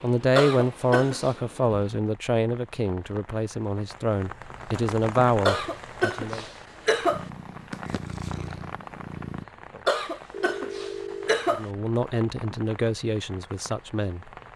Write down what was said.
On the day when foreign succour follows in the train of a king to replace him on his throne, it is an avowal that he may... will not enter into negotiations with such men.